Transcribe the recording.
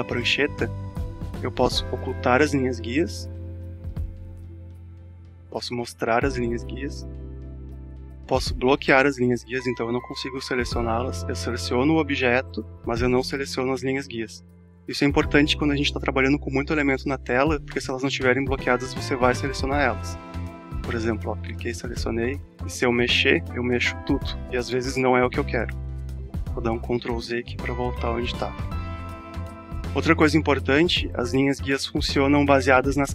Na prancheta, eu posso ocultar as linhas guias, posso mostrar as linhas guias, posso bloquear as linhas guias, então eu não consigo selecioná-las. Eu seleciono o objeto, mas eu não seleciono as linhas guias. Isso é importante quando a gente está trabalhando com muito elemento na tela, porque se elas não estiverem bloqueadas, você vai selecionar elas. Por exemplo, ó, cliquei, selecionei, e se eu mexer, eu mexo tudo, e às vezes não é o que eu quero. Vou dar um Ctrl Z aqui para voltar onde estava. Outra coisa importante, as linhas guias funcionam baseadas nas